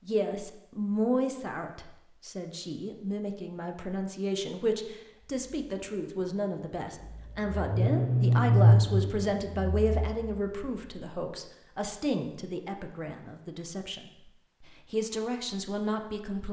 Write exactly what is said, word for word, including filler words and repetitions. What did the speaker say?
"Yes, Moissart," said she, mimicking my pronunciation, which, to speak the truth, was none of the best. And what then? The eyeglass was presented by way of adding a reproof to the hoax, a sting to the epigram of the deception. "His directions will not be complied